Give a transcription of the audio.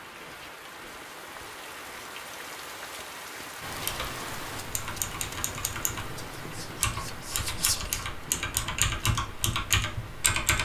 (no speech)